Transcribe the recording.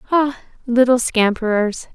Ah, little scamperers,